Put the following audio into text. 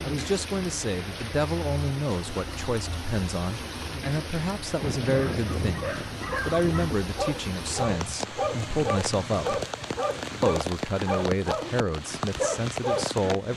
I was just going to say that the devil only knows what choice depends on, and that perhaps that was a very good thing. But I remembered the teaching of science and pulled myself up. Clothes were cut in a way that harrowed Smith's sensitive soul